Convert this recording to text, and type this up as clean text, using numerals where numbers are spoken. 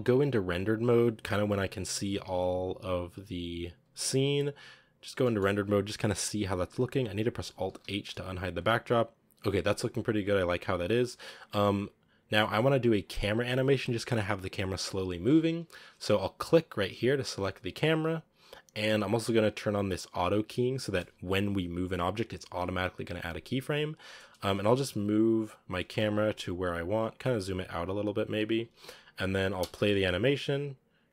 go into rendered mode kind of when I can see all of the scene. Just go into rendered mode, just kind of see how that's looking. I need to press Alt-H to unhide the backdrop. Okay, that's looking pretty good. I like how that is. Now I want to do a camera animation, just kind of have the camera slowly moving. So I'll click right here to select the camera. And I'm also going to turn on this auto keying so that when we move an object, it's automatically going to add a keyframe. And I'll just move my camera to where I want, kind of zoom it out a little bit maybe. And then I'll play the animation,